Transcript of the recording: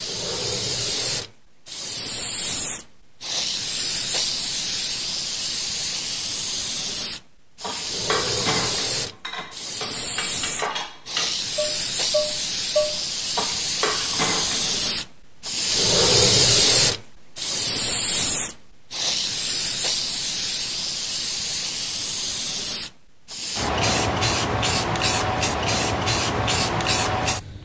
(no speech)